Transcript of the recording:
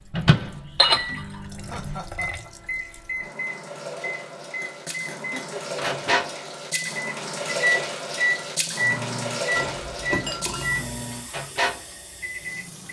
(no speech)